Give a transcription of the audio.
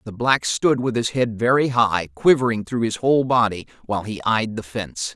The black stood with his head very high, quivering through his whole body, while he eyed the fence.